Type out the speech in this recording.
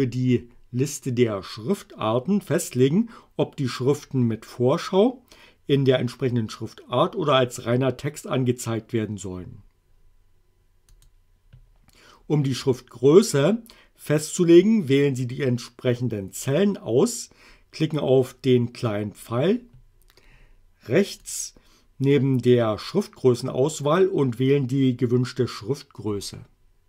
die Liste der Schriftarten festlegen, ob die Schriften mit Vorschau in der entsprechenden Schriftart oder als reiner Text angezeigt werden sollen. Um die Schriftgröße festzulegen, wählen Sie die entsprechenden Zellen aus, klicken auf den kleinen Pfeil rechts neben der Schriftgrößenauswahl und wählen die gewünschte Schriftgröße.